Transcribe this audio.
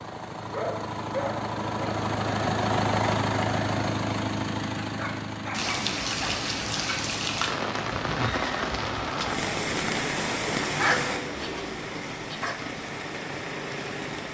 (no speech)